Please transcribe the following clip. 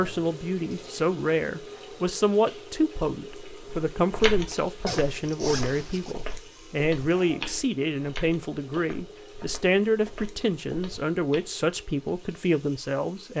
personal beauty, so rare, was somewhat too potent for the comfort and self-possession of ordinary people, and really exceeded, in a painful degree, the standard of pretensions under which such people could feel themselves,